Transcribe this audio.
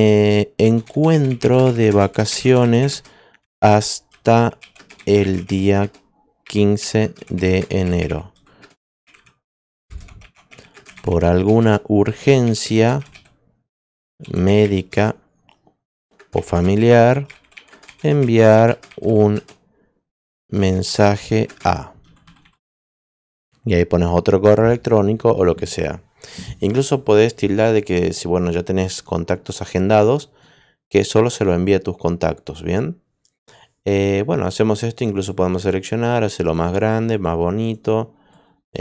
encuentro de vacaciones hasta el día 15 de enero. Por alguna urgencia médica o familiar, enviar un mensaje a. Y ahí pones otro correo electrónico o lo que sea. Incluso podés tildar de que si bueno ya tenés contactos agendados, que solo se lo envíe a tus contactos, ¿bien? Bueno, hacemos esto, incluso podemos seleccionar, hacerlo más grande, más bonito.